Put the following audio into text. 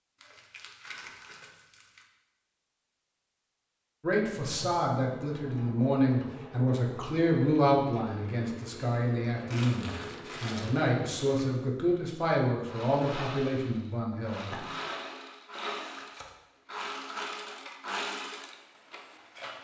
Great facade that glittered in the morning and was a clear blue outline against the sky in the afternoon, and by night a source of gratuitous fireworks for all the population of Bun Hill.